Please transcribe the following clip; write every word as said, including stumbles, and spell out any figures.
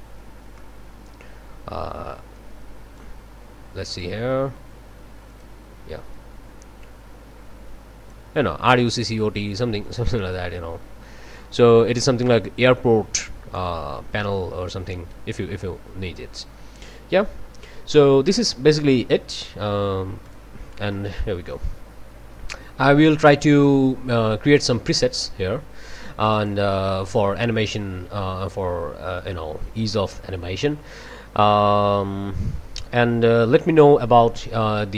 Uh, let's see here. Yeah, you know, R U C C O T, something something like that, you know. So it is something like airport uh, panel or something if you if you need it. Yeah, so this is basically it, um, and here we go. I will try to uh, create some presets here, and uh, for animation, uh, for uh, you know, ease of animation, um, and uh, let me know about uh, the